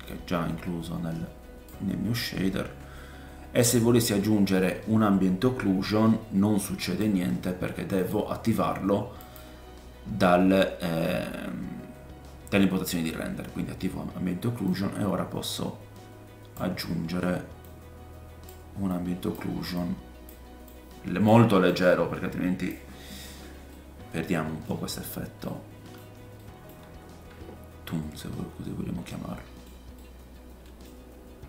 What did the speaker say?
che è già incluso nel mio shader, e se volessi aggiungere un ambient occlusion non succede niente perché devo attivarlo dalle impostazioni di render. Quindi attivo ambient occlusion e ora posso aggiungere un ambient occlusion molto leggero, perché altrimenti perdiamo un po' questo effetto toon, se così vogliamo chiamarlo.